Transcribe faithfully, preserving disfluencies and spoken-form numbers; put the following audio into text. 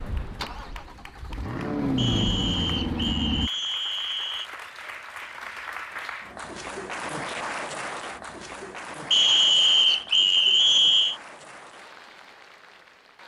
(no speech)